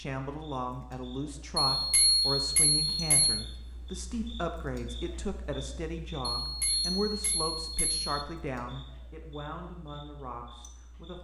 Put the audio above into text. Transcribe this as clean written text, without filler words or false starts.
shambled along at a loose trot or a swinging canter, the steep upgrades it took at a steady jog, and where the slopes pitched sharply down, it wound among the rocks with a